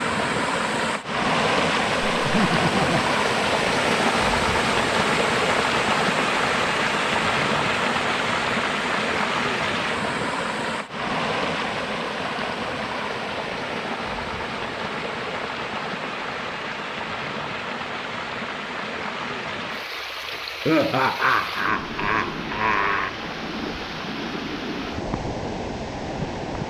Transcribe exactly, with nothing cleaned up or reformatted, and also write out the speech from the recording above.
(no speech)